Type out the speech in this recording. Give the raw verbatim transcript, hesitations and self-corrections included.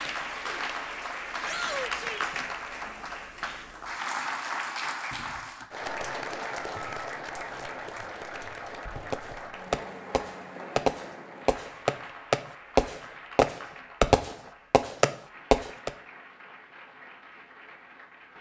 (no speech)